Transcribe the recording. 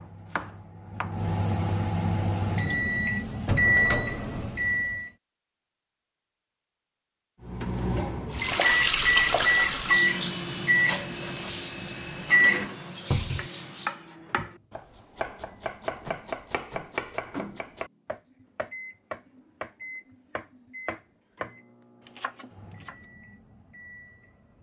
(no speech)